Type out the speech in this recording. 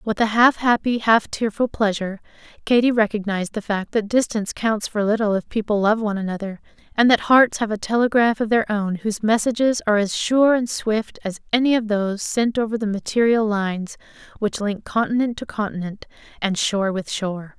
With a half-happy, half-tearful pleasure, Katie recognized the fact that distance counts for little if people love one another, and that hearts have a telegraph of their own whose messages are as sure and swift as any of those sent over the material lines which link continent to continent and shore with shore.